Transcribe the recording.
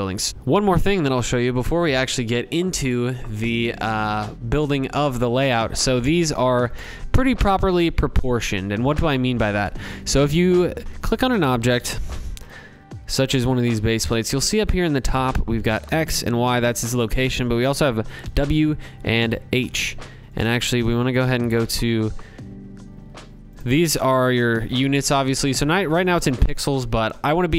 buildings. One more thing that I'll show you before we actually get into the building of the layout. So these are pretty properly proportioned, and what do I mean by that? So if you click on an object, such as one of these base plates, you'll see up here in the top, we've got X and Y, that's its location, but we also have W and H. And actually, we want to go ahead and go to, these are your units, obviously. So right now it's in pixels, but I want to be